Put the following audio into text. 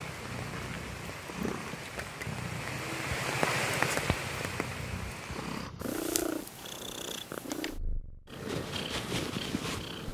(no speech)